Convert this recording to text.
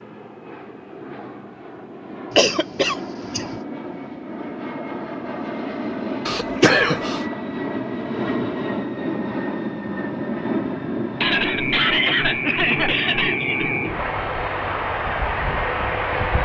(no speech)